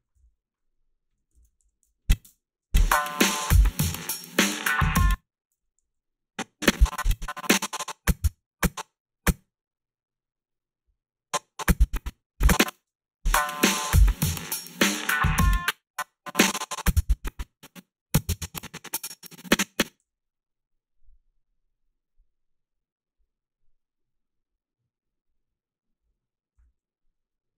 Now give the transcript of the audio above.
(no speech)